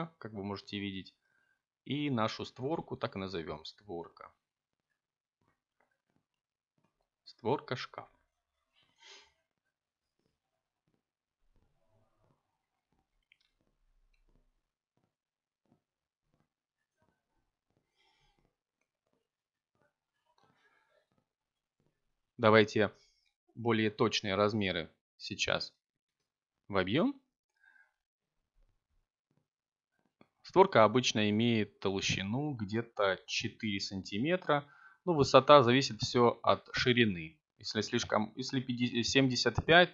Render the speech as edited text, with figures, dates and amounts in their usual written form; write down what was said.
как вы можете видеть. И нашу створку так и назовем. Створка. Створка шкаф. Давайте более точные размеры сейчас вобьем. Створка обычно имеет толщину где-то 4 сантиметра. Но высота зависит все от ширины. Если 75,